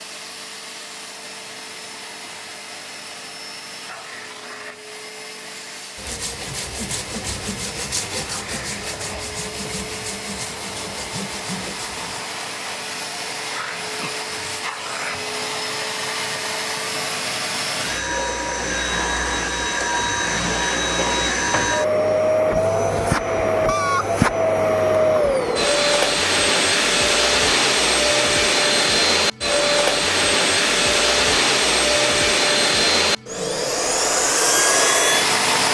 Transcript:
(no speech)